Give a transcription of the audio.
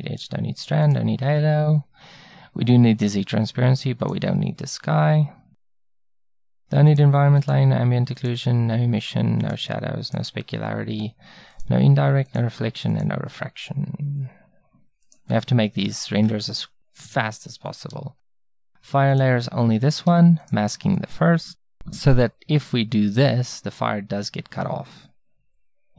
H, don't need strand, don't need halo. We do need the Z transparency, but we don't need the sky. Don't need environment line, ambient occlusion, no emission, no shadows, no specularity, no indirect, no reflection, and no refraction. We have to make these renders as fast as possible. Fire layer is only this one, masking the first, so that if we do this, the fire does get cut off.